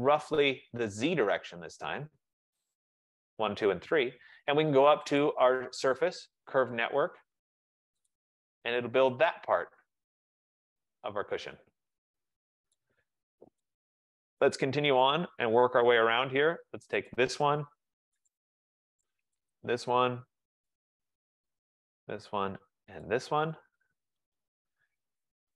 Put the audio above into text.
roughly the z direction this time, 1, 2, and 3. And we can go up to our surface, curved network, and it'll build that part of our cushion. Let's continue on and work our way around here. Let's take this one, this one, this one, and this one.